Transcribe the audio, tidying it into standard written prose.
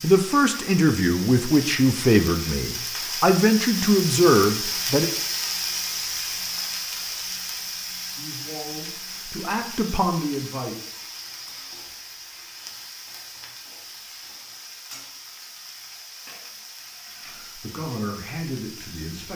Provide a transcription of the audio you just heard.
The first interview with which you favored me, I ventured to observe that to act upon the advice the governor handed it to the inspector.